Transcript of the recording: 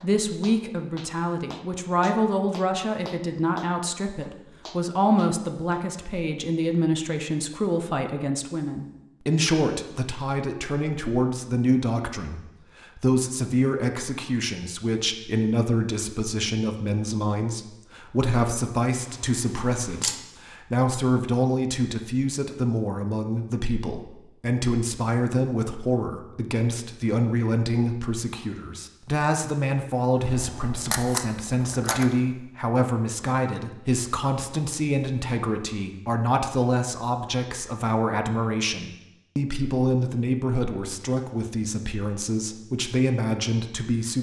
This week of brutality, which rivaled old Russia if it did not outstrip it, was almost the blackest page in the administration's cruel fight against women. In short, the tide turning towards the new doctrine. Those severe executions which, in another disposition of men's minds, would have sufficed to suppress it, now served only to diffuse it the more among the people, and to inspire them with horror against the unrelenting persecutors. And as the man followed his principles and sense of duty, however misguided, his constancy and integrity are not the less objects of our admiration. The people in the neighborhood were struck with these appearances, which they imagined to be